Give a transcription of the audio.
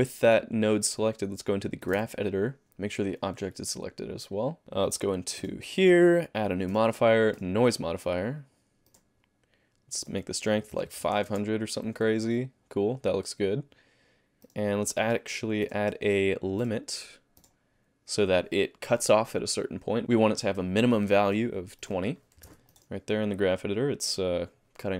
With that node selected, let's go into the graph editor. Make sure the object is selected as well. Let's go into here, add a new modifier, noise modifier. Let's make the strength like 500 or something crazy. Cool, that looks good. And let's actually add a limit so that it cuts off at a certain point. We want it to have a minimum value of 20. Right there in the graph editor, it's cutting